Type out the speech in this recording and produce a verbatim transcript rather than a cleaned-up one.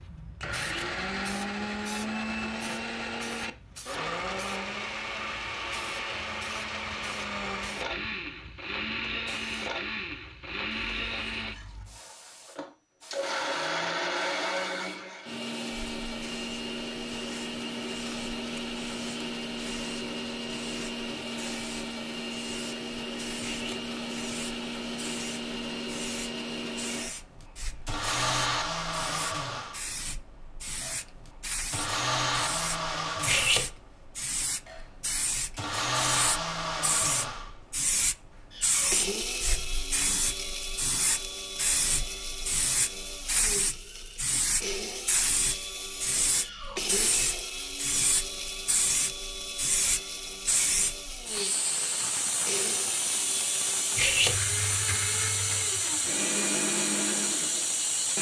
(no speech)